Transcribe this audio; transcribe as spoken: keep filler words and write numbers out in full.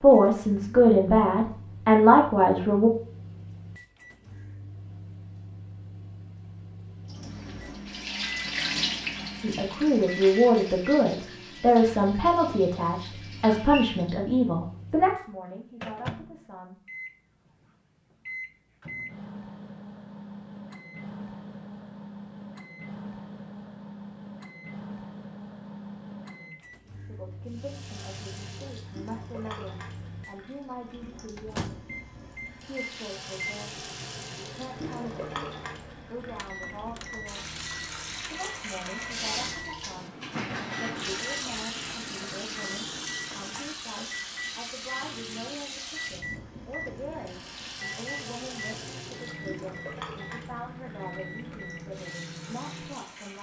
forces, good and bad, and likewise rewards. The accrued reward of the good, there is some penalty attached as punishment of evil. The next morning he got up with the sun. To convince him of his mistake, he must remember, and do my duty to the end. He of course will say, you can't come here, go down with all sail. The next morning he got up with the sun, and said to the old man and to the old woman, come to his wife. As the bride was nowhere in the kitchen or the dairy, the old woman went to the stable, and she found her daughter weeping bitterly, not plucked from